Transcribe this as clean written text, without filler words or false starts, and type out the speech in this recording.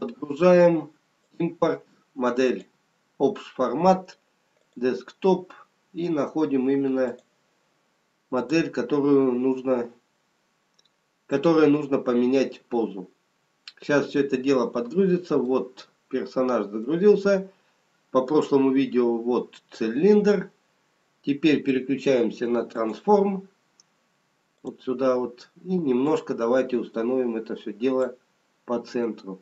Подгружаем импорт модель Ops формат десктоп и находим именно модель, которая нужно поменять позу. Сейчас все это дело подгрузится. Вот персонаж загрузился. По прошлому видео вот цилиндр. Теперь переключаемся на трансформ. Вот сюда вот. И немножко давайте установим это все дело по центру.